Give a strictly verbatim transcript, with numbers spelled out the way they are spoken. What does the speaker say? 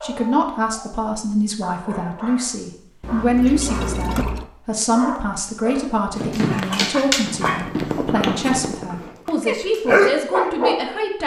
She could not ask the parson and his wife without Lucy, and when Lucy was there, her son would pass the greater part of the evening talking to her or playing chess with her. She thought there's going to be a high